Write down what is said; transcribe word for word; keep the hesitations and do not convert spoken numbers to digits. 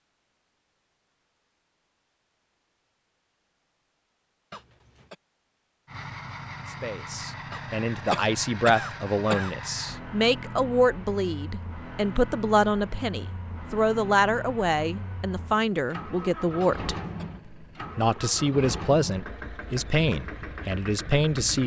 Space, and into the icy breath of aloneness. Make a wart bleed, and put the blood on a penny. Throw the latter away, and the finder will get the wart. Not to see what is pleasant is pain, and it is pain to see